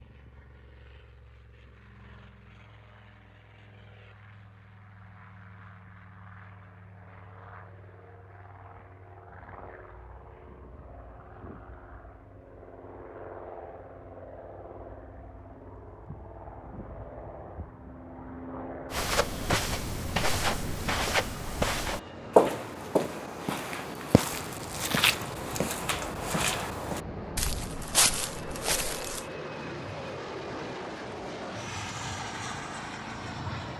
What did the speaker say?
(no speech)